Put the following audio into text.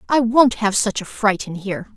I won't have such a fright in here.